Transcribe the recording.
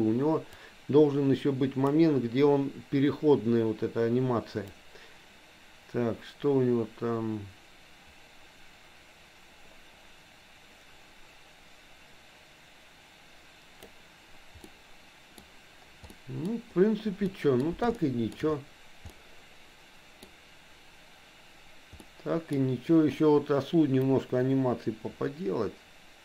У него должен еще быть момент, где он переходная вот эта анимация. Так, что у него там? Ну, в принципе, что? Ну, так и ничего. Так и ничего. Еще вот осу немножко анимации поделать.